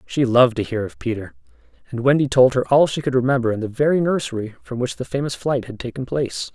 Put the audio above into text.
She loved to hear of Peter, and Wendy told her all she could remember in the very nursery from which the famous flight had taken place.